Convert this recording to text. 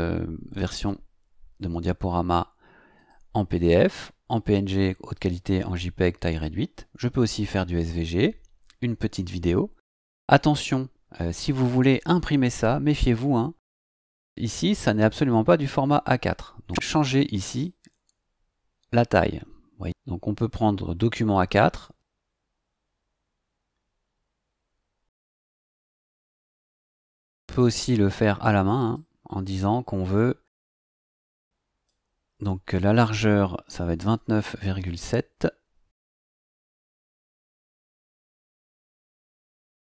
version de mon diaporama en PDF, en PNG haute qualité, en JPEG taille réduite. Je peux aussi faire du SVG, une petite vidéo. Attention, si vous voulez imprimer ça, méfiez-vous, hein. Ici, ça n'est absolument pas du format A4. Donc changez ici la taille. Oui. Donc on peut prendre document A4. On peut aussi le faire à la main, hein, en disant qu'on veut. Donc la largeur, ça va être 29,7.